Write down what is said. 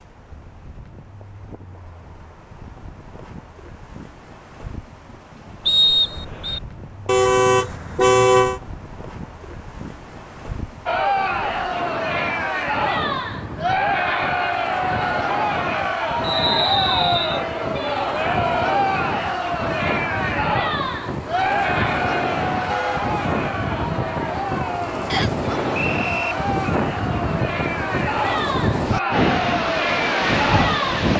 (no speech)